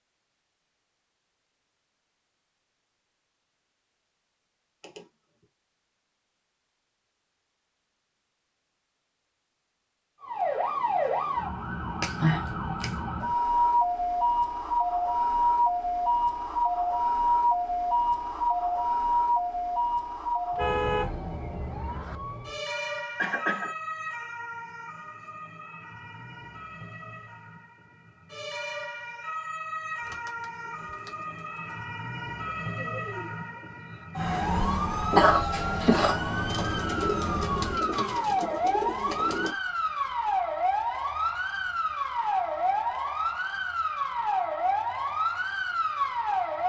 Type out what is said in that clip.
(no speech)